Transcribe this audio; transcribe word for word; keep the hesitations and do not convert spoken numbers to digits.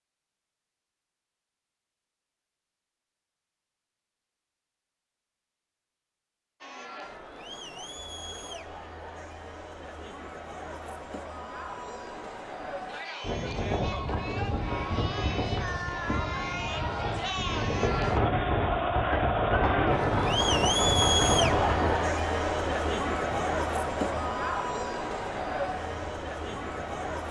(no speech)